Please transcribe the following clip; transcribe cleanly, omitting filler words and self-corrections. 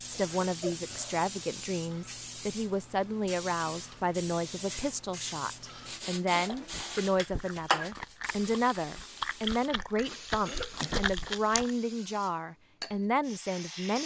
of one of these extravagant dreams that he was suddenly aroused by the noise of a pistol shot, and then the noise of another, and another, and then a great bump, and a grinding jar, and then the sound of many